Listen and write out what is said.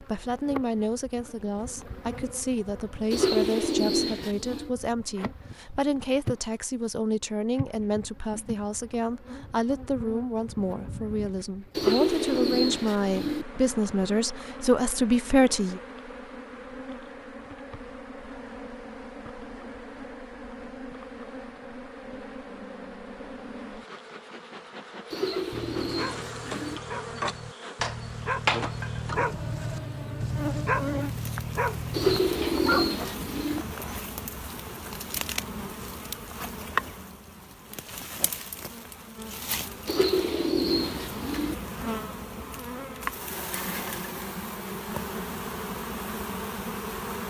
By flattening my nose against the glass, I could see that the place where those chaps had waited was empty, but in case the taxi was only turning and meant to pass the house again, I lit the room once more for realism. I wanted to arrange my business matters so as to be fair to you.